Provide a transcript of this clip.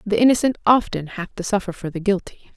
The innocent often have to suffer for the guilty.